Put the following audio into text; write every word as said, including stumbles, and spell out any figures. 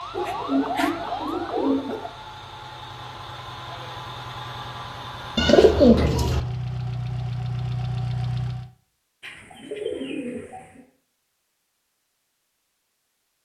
(no speech)